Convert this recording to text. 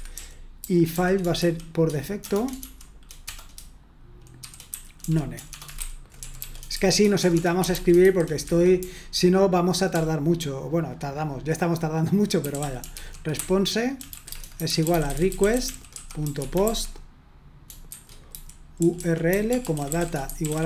Y file va a ser por defecto none. Es que así nos evitamos escribir porque si no vamos a tardar mucho. Bueno, ya estamos tardando mucho, pero vaya. Response es igual a request.post URL, como data igual